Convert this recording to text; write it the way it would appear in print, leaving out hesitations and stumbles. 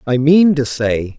I mean to say,